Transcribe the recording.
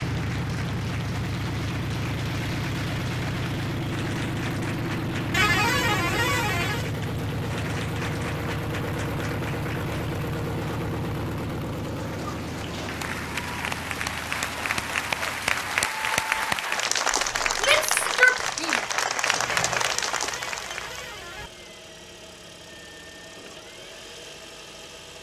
(no speech)